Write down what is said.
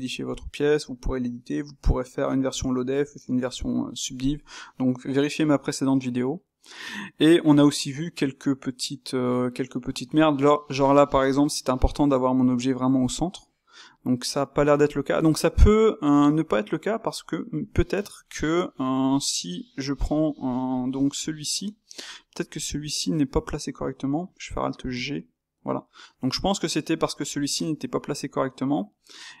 modifier votre pièce, vous pourrez l'éditer, vous pourrez faire une version low-def, une version subdiv, donc vérifiez ma précédente vidéo. Et on a aussi vu quelques petites merdes, genre là par exemple c'est important d'avoir mon objet vraiment au centre, donc ça a pas l'air d'être le cas, donc ça peut ne pas être le cas parce que peut-être que si je prends donc celui-ci, peut-être que celui-ci n'est pas placé correctement, je vais faire Alt G, voilà, donc je pense que c'était parce que celui-ci n'était pas placé correctement,